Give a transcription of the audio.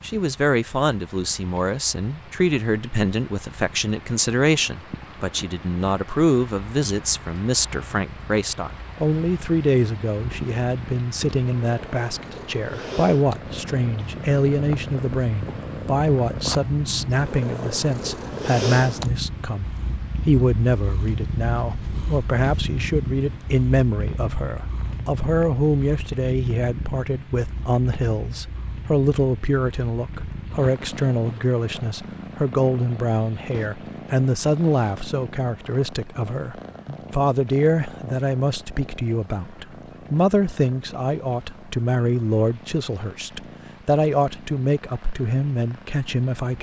She was very fond of Lucy Morris, and treated her dependent with affectionate consideration, but she did not approve of visits from Mr. Frank Greystock. Only 3 days ago she had been sitting in that basket chair. By what strange alienation of the brain, by what sudden snapping of the sense, had madness come? He would never read it now. Or perhaps he should read it in memory of her whom yesterday he had parted with on the hills. Her little Puritan look, her external girlishness, her golden brown hair, and the sudden laugh so characteristic of her. "Father dear, that I must speak to you about. Mother thinks I ought to marry Lord Chislehurst, that I ought to make up to him and catch him if I